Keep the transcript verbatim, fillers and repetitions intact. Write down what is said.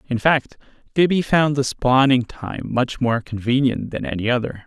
In fact, Phoebe found the spawning time much more convenient than any other.